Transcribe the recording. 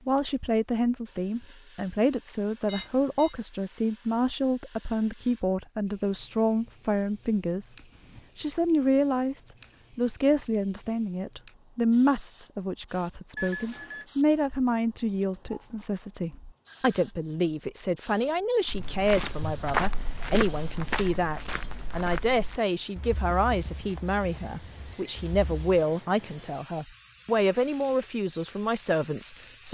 while she played the Handel theme, and played it so that a whole orchestra seemed marshalled upon the keyboard under those strong, firm fingers, she suddenly realized, though scarcely understanding it, the "must" of which Garth had spoken, and made up her mind to yield to its necessity. "I don't believe it," said Fanny. "I know she cares for my brother. Anyone can see that. And I dare say she'd give her eyes if he'd marry her, which he never will, I can tell her, way of any more refusals from my servants.